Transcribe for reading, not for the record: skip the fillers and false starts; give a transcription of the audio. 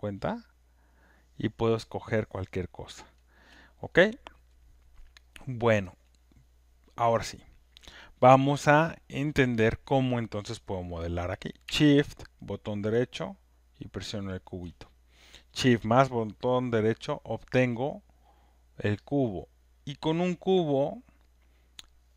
cuenta y puedo escoger cualquier cosa. ¿Ok? Bueno, ahora sí. Vamos a entender cómo entonces puedo modelar aquí. Shift, botón derecho y presiono el cubito. Shift más botón derecho, obtengo el cubo. Y con un cubo